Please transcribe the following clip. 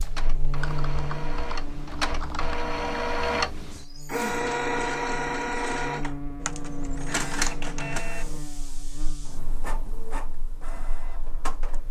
(no speech)